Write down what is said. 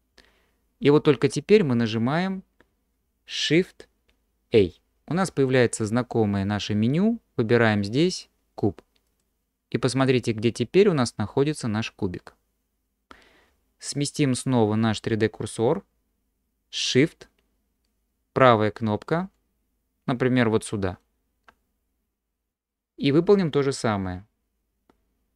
И вот только теперь мы нажимаем Shift-A. У нас появляется знакомое наше меню, выбираем здесь куб. И посмотрите, где теперь у нас находится наш кубик. Сместим снова наш 3D-курсор, Shift, правая кнопка, например, вот сюда. И выполним то же самое.